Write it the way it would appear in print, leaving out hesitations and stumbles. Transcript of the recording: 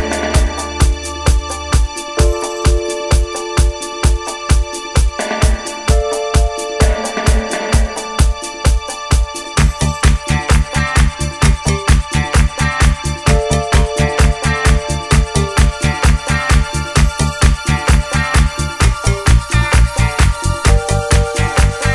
(no speech)